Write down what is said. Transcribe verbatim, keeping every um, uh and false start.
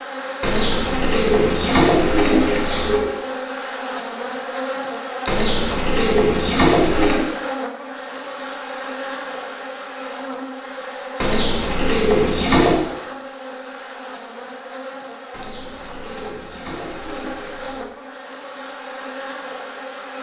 (no speech)